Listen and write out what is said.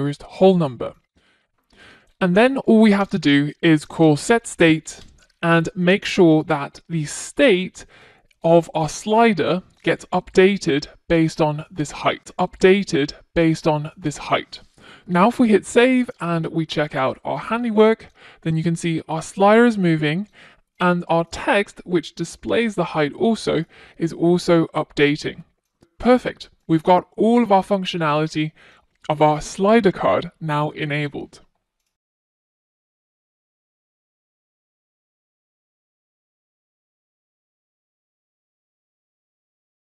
nearest whole number. And then all we have to do is call setState and make sure that the state of our slider gets updated based on this height. Now if we hit save and we check out our handiwork, then you can see our slider is moving and our text, which displays the height also, is also updating. Perfect. We've got all of our functionality of our slider card now enabled.